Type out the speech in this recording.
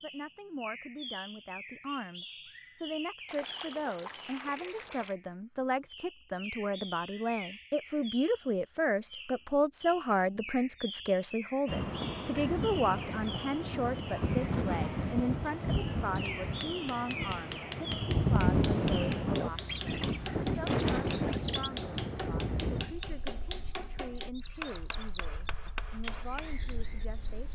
but nothing more could be done without the arms. So they next searched for those, and having discovered them, the legs kicked them to where the body lay. It flew beautifully at first, but pulled so hard the prince could scarcely hold it. The Gigaber walked on 10 short but thick legs, and in front of its body were 2 long arms, tipped with claws like those of a lost tree. So sharp and strong were these claws that the creature could pinch the tree in 2 easily, and with volume 2 suggest